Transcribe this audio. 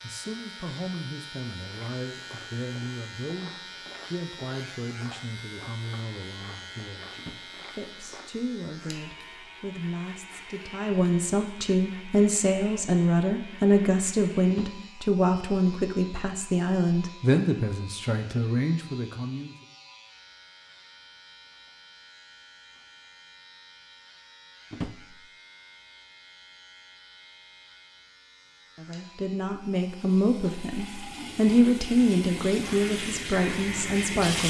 As soon as performing his payment arrived at their new abode, he applied for admission into the commune of the large village. Figs, too, are good, with masts to tie oneself to, and sails and rudder, and a gust of wind to waft one quickly past the island. Then the peasants tried to arrange for the commune. Did not make a mope of him, and he retained a great deal of his brightness and sparkle.